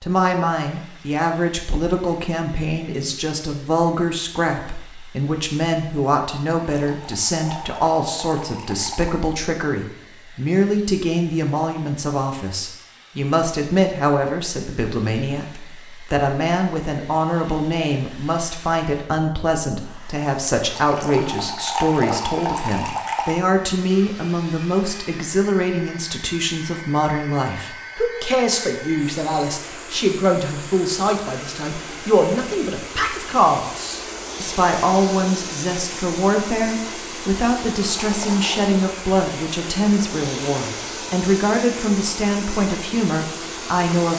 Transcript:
To my mind, the average political campaign is just a vulgar scrap in which men who ought to know better descend to all sorts of despicable trickery, merely to gain the emoluments of office. You must admit, however, said the Bibliomaniac, that a man with an honorable name must find it unpleasant to have such outrageous stories told of him. They are to me among the most exhilarating institutions of modern life. Who cares for you, said Alice. She had grown to her full size by this time. You are nothing but a pack of cards. Despite all one's zest for warfare, without the distressing shedding of blood which attends real war, and regarded from the standpoint of humor, I know of